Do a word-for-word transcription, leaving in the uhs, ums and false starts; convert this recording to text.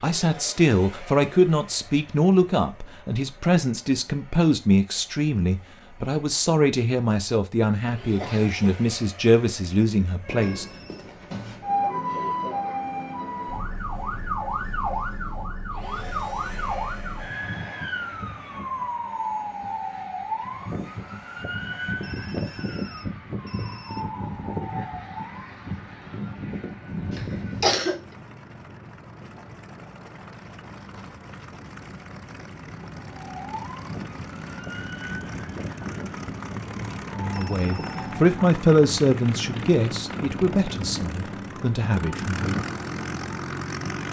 I sat still, for I could not speak nor look up, and his presence discomposed me extremely; but I was sorry to hear myself the unhappy occasion of Missus Jervis's losing her place. Way, for if my fellow servants should guess, it were better so than to have it removed.